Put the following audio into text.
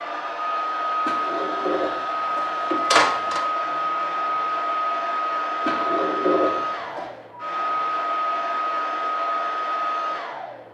(no speech)